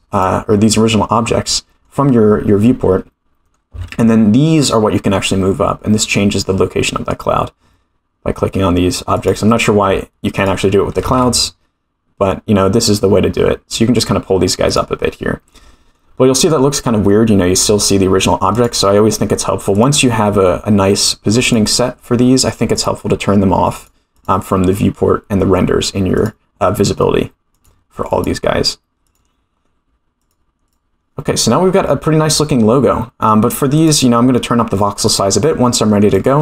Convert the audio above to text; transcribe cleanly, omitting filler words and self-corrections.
or these original objects from your viewport. And then these are what you can actually move up, and this changes the location of that cloud by clicking on these objects. I'm not sure why you can't actually do it with the clouds, but this is the way to do it. So you can just kind of pull these guys up a bit here. Well, you'll see that looks kind of weird. You still see the original objects, so I always think it's helpful. Once you have a nice positioning set for these, I think it's helpful to turn them off from the viewport and the renders in your visibility for all these guys. Okay, so now we've got a pretty nice looking logo, but for these, I'm going to turn up the voxel size a bit once I'm ready to go.